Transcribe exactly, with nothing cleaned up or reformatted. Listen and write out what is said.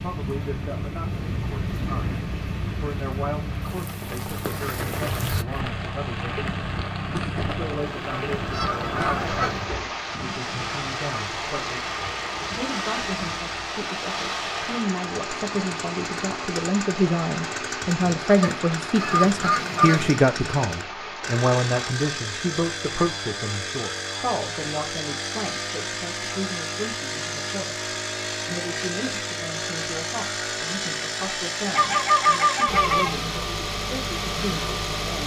Probably lived up, but not in the course of time. For in their wild course, they took their very independence along with other things. So laid the foundation of our lives, which is continued down slightly. David Barker himself took this effort, telling Mag what separated his body to drop to the length of his arm, and found a fragment for his feet to rest on. Here she got to calm, and while in that condition, she both approached it from the shore. Crawled and walked on its flanks, but started occasional glimpses into the shore. And every few minutes the ground came to a halt, and listened to hostile sounds, and the people were waiting until it was closely to see